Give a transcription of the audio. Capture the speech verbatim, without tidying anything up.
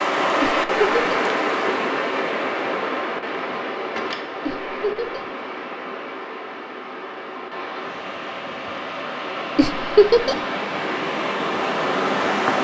(no speech)